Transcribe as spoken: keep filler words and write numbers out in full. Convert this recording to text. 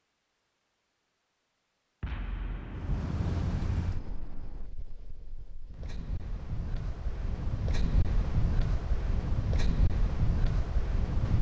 (no speech)